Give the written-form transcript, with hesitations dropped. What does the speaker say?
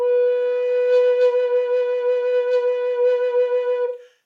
(no speech)